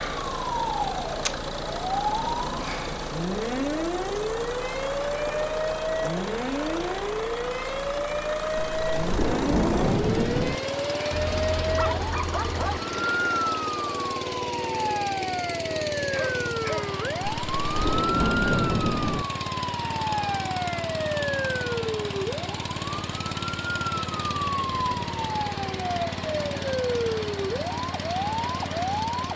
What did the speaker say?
(no speech)